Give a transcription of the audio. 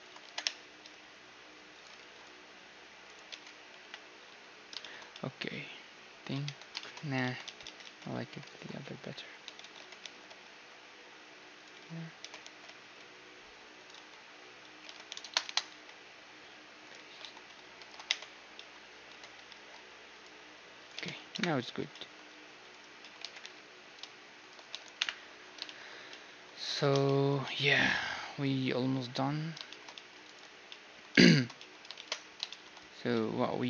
Okay, nah, I like it the other better. Yeah. Okay, now it's good. So yeah, we almost done. So what we